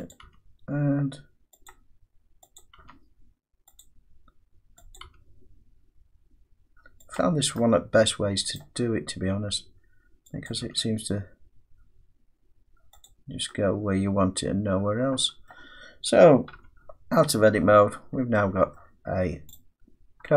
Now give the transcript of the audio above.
and found this one of the best ways to do it, to be honest, because it seems to just go where you want it and nowhere else. So out of edit mode, we've now got a